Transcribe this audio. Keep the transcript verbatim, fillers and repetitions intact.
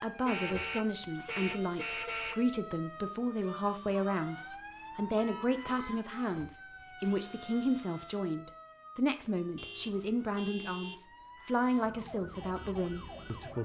A buzz of astonishment and delight greeted them before they were halfway around, and then a great clapping of hands, in which the king himself joined. The next moment she was in Brandon's arms, flying like a sylph about the room.